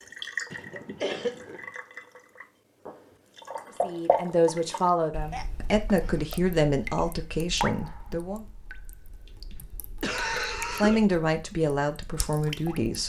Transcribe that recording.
And those which follow them. Etna could hear them in altercation. The one claiming the right to be allowed to perform her duties.